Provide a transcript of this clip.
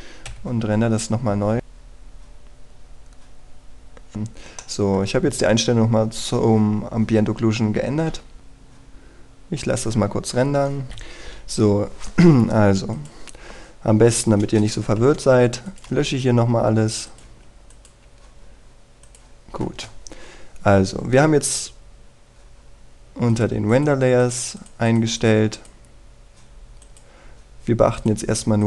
und render das nochmal neu. So, ich habe jetzt die Einstellung nochmal zum Ambient Occlusion geändert. Ich lasse das mal kurz rendern. So, also, am besten, damit ihr nicht so verwirrt seid, lösche ich hier nochmal alles. Gut. Also, wir haben jetzt unter den Render Layers eingestellt. Wir beachten jetzt erstmal nur